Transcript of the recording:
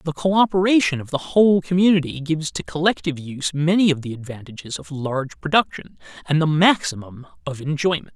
The cooperation of the whole community gives to collective use many of the advantages of large production and the maximum of enjoyment.